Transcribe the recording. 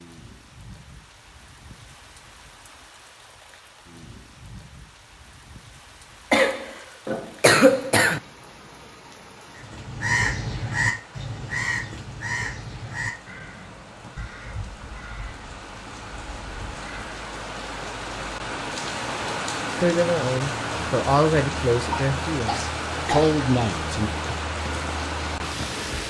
They're gonna own. We're already close to 20 years. Cold nights and